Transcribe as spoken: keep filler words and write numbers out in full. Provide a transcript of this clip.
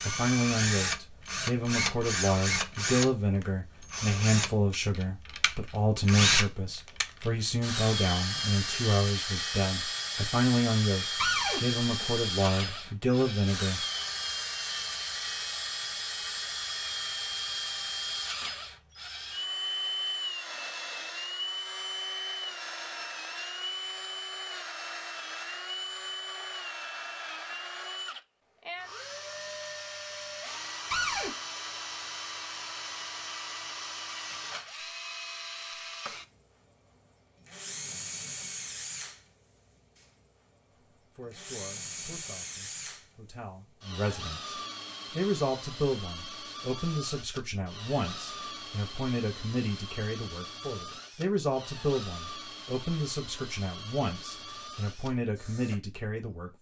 I finally unyoked, gave him a quart of lard, a gill of vinegar, and a handful of sugar, but all to no purpose, for he soon fell down, and in two hours was dead. I finally unyoked, gave him a quart of lard, a gill of vinegar, for a store, post office, hotel, and residence. They resolved to build one, opened the subscription at once, and appointed a committee to carry the work forward. They resolved to build one, opened the subscription at once, and appointed a committee to carry the work